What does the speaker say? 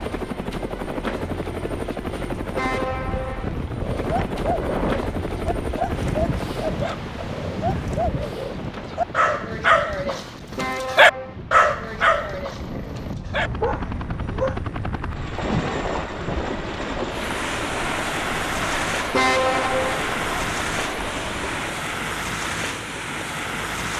(no speech)